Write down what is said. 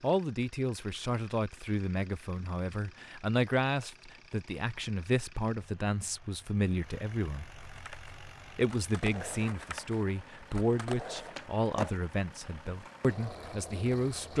All the details were shouted out through the megaphone, however, and I grasped that the action of this part of the dance was familiar to everyone. It was the big scene of the story, toward which all other events had built. Gordon, as the hero,